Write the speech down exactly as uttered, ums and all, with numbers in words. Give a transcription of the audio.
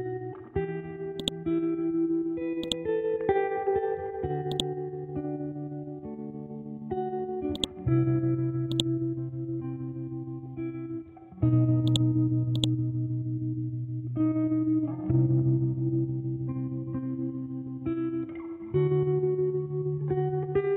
(no speech)